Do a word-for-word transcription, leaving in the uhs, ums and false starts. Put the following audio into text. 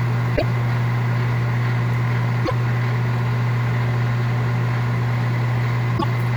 (no speech)